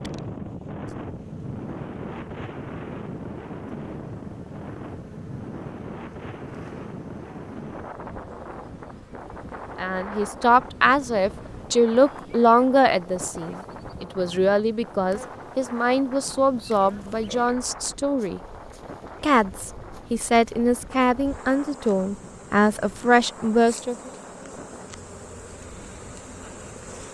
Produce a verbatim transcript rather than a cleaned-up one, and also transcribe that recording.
And he stopped as if to look longer at the scene. It was really because his mind was so absorbed by John's story. "Cats," he said in a scathing undertone, as a fresh burst of